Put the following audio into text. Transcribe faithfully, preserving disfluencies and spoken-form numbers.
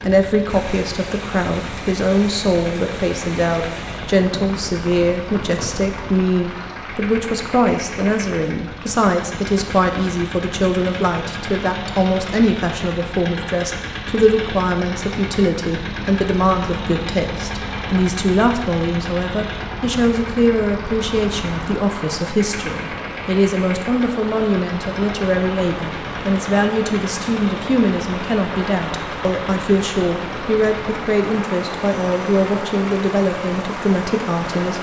and every copyist of the crowd his own soul that faced endowed, gentle, severe, majestic, mean, but which was Christ the Nazarene. Besides, it is quite easy for the children of light to adapt almost any fashionable form of dress to the requirements of utility and the demands of good taste. In these two last volumes, however, he shows a clearer appreciation of the office of history. It is a most wonderful monument of literary labor, and its value to the student of humanism cannot be doubted. I feel sure, be read with great interest by all who are watching the development of dramatic art in this